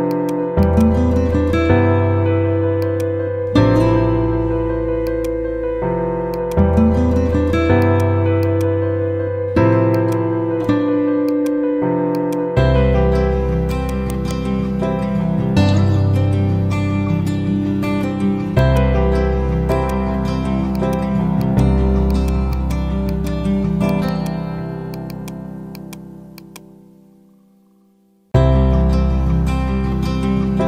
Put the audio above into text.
(no speech)